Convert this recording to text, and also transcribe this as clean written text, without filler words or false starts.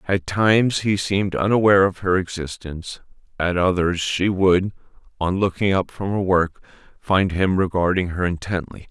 At times he seemed unaware of her existence. At others she would, on looking up from her work, find him regarding her intently.